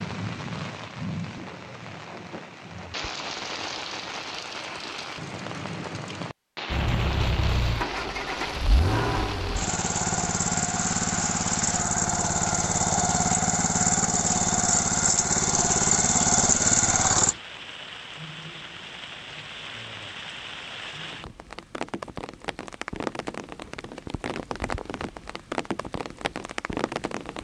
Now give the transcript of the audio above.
(no speech)